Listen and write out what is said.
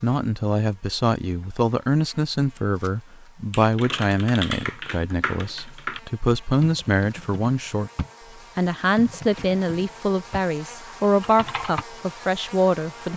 "Not until I have besought you, with all the earnestness and fervour by which I am animated," cried Nicholas, "to postpone this marriage for one short day." And a hand slipped in a leafful of berries, or a bark cup of fresh water for the